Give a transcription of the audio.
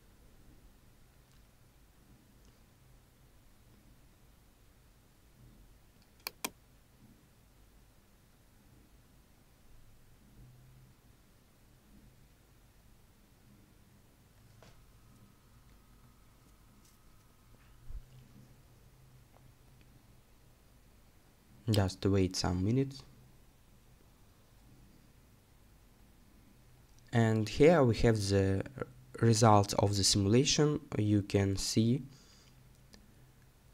Just wait some minutes. And here we have the results of the simulation. You can see